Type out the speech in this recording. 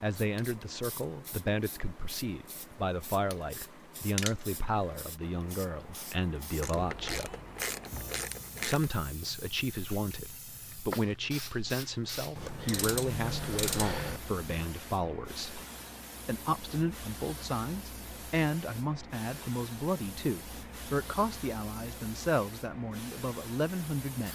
As they entered the circle, the bandits could perceive, by the firelight, the unearthly pallor of the young girl and of Diavolaccio. Sometimes a chief is wanted, but when a chief presents himself, he rarely has to wait long for a band of followers. And obstinate on both sides, and, I must add, the most bloody too, for it cost the allies themselves that morning above 1,100 men.